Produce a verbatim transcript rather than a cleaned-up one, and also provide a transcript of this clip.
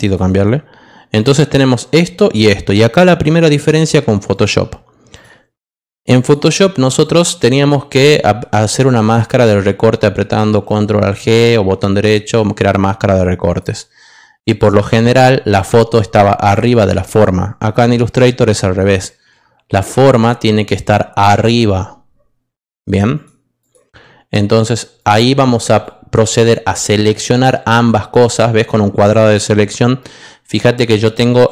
sentido cambiarle. Entonces tenemos esto y esto. Y acá la primera diferencia con Photoshop. En Photoshop nosotros teníamos que hacer una máscara del recorte apretando control al G o botón derecho, crear máscara de recortes. Y por lo general la foto estaba arriba de la forma. Acá en Illustrator es al revés. La forma tiene que estar arriba. Bien. Entonces ahí vamos a proceder a seleccionar ambas cosas. ¿Ves? Con un cuadrado de selección. Fíjate que yo tengo